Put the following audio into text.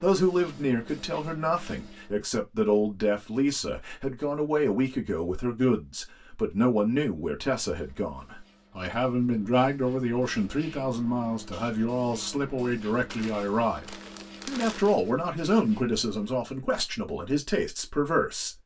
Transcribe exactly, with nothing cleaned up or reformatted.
Those who lived near could tell her nothing, except that old deaf Lisa had gone away a week ago with her goods, but no one knew where Tessa had gone. I haven't been dragged over the ocean three thousand miles to have you all slip away directly I arrive. And after all, were not his own criticisms often questionable and his tastes perverse?